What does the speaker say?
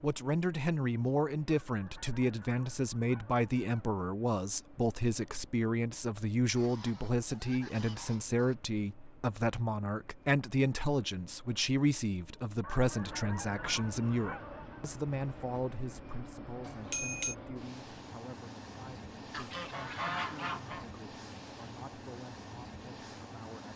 What rendered Henry more indifferent to the advances made by the emperor was both his experience of the usual duplicity and insincerity of that monarch, and the intelligence which he received of the present transactions in Europe. As the man followed his principles and sense of duty, however private, his unscrupulous ambitions are not the less objects of our